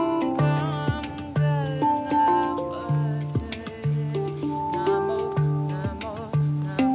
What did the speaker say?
(no speech)